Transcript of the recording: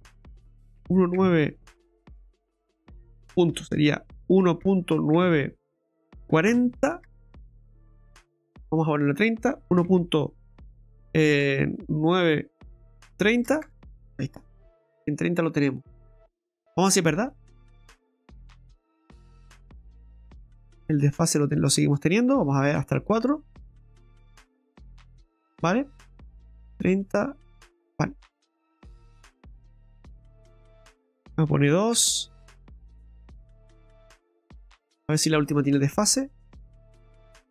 1,9 puntos. Sería 1.940. Vamos a ponerle 30. 1.930. Ahí está. En 30 lo tenemos. Vamos a decir, ¿verdad? El desfase lo seguimos teniendo. Vamos a ver hasta el 4. ¿Vale? 30. Vale. Vamos a poner 2. A ver si la última tiene desfase.